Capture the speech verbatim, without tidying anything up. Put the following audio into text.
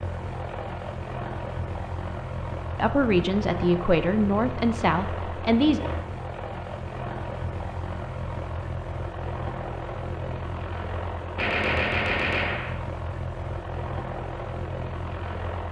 upper regions at the equator, north and south, and these